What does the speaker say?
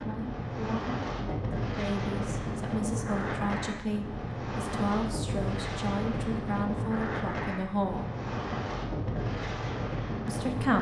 Babies, said Mrs. Hope tragically, as 12 strokes joined between the grandfather clock in the hall. Mr. Camp